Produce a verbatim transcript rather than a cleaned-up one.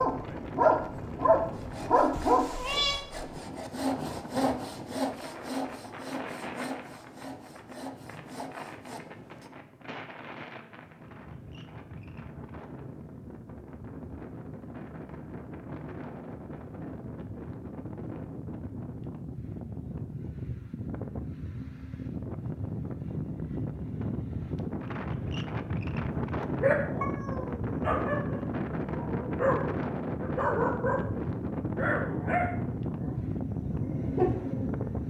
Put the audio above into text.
(no speech)